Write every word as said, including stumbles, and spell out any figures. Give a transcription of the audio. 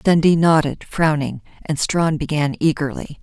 Dundee nodded, frowning, and Strawn began eagerly.